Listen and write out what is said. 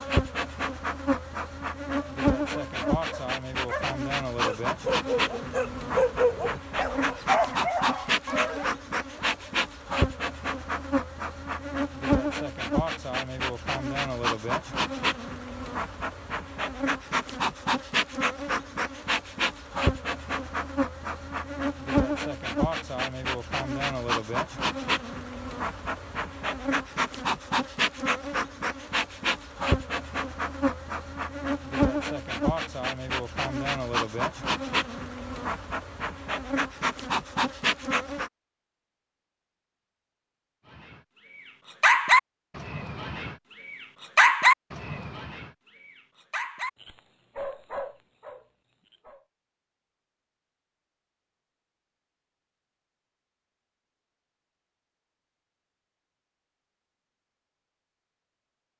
Get that second box on, maybe we'll calm down a little bit. Get that second box on, maybe we'll calm down a little bit. Get that second box on, maybe we'll calm down a little bit. Get that second box on, maybe we'll calm down a little bit.